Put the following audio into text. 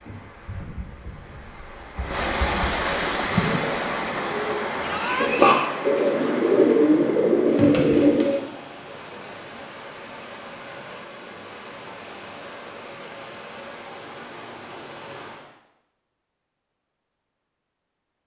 (no speech)